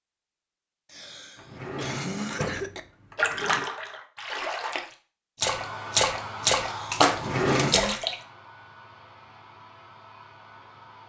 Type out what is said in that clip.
(no speech)